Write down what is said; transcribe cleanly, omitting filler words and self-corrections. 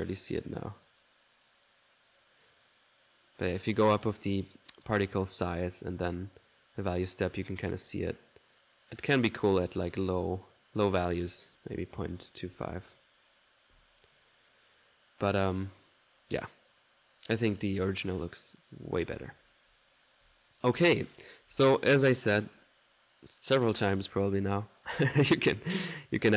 already see it now. But if you go up with the particle size and then the value step, you can kind of see it. It can be cool at like low values, maybe 0.25. But yeah, I think the original looks way better. Okay, so as I said several times probably now, you can